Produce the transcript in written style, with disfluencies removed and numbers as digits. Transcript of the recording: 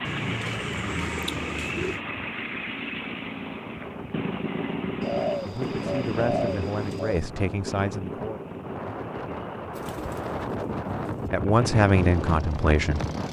We can see the rest of the Hellenic race taking sides in the court, at once having it in contemplation,